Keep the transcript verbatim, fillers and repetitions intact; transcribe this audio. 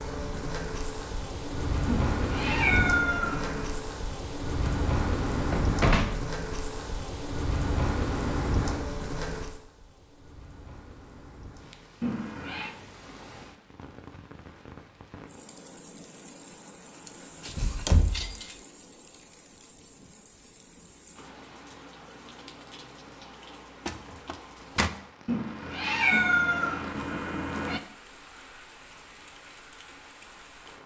(no speech)